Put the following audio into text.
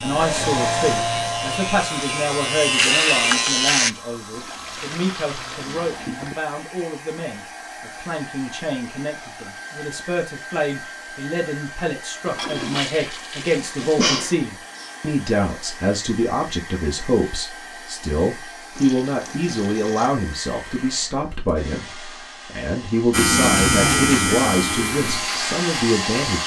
and I saw too. As the passengers now were herded in a line from the lounge oval, the Miko had roped and bound all of the men. A clanking chain connected them. With a spurt of flame, a leaden pellet struck over my head against the vaulted ceiling. He doubts as to the object of his hopes. Still, he will not easily allow himself to be stopped by him, and he will decide that it is wise to risk some of the advantage